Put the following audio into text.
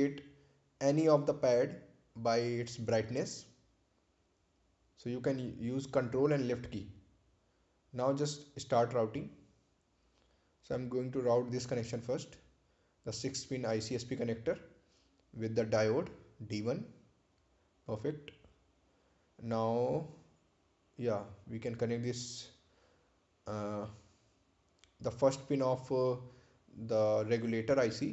any of the pad by its brightness. So you can use Control and Lift key. Now just start routing. So I'm going to route this connection first, the 6-pin ICSP connector with the diode D1. Perfect. Now we can connect this the first pin of the regulator IC